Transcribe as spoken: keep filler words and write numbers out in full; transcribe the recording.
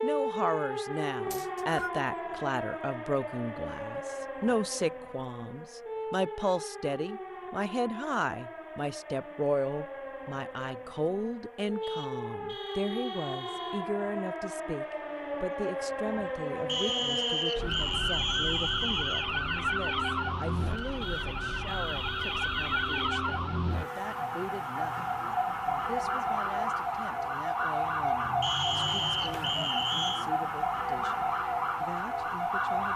No horrors now at that clatter of broken glass. No sick qualms. My pulse steady, my head high, my step royal, my eye cold and calm. There he was, eager enough to speak, but the extremity of weakness to which he had set laid a finger upon his lips. I flew with a shower of kicks upon the foolish thing, but that booted nothing. This was my last attempt in that way in London. The streets were in an unsuitable condition. That in which I had